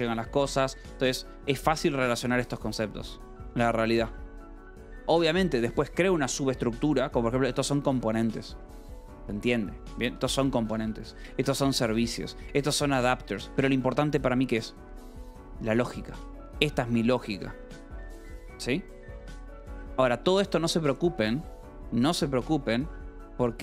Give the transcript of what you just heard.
llegan las cosas. Entonces es fácil relacionar estos conceptos, la realidad. Obviamente después creo una subestructura, como por ejemplo estos son componentes. ¿Se entiende? Bien, estos son componentes, estos son servicios, estos son adapters. Pero lo importante para mí, ¿qué es? La lógica. Esta es mi lógica. ¿Sí? Ahora, todo esto no se preocupen porque